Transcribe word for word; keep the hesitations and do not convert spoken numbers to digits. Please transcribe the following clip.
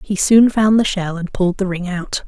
He soon found the shell and pulled the ring out.